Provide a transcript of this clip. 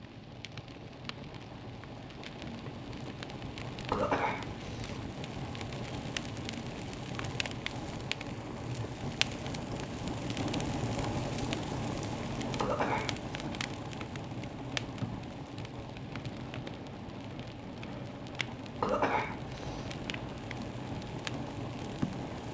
(no speech)